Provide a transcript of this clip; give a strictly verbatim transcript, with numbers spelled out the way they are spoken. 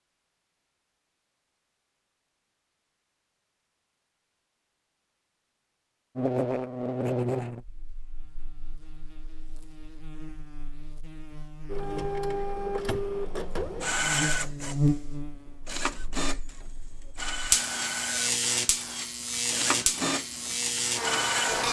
(no speech)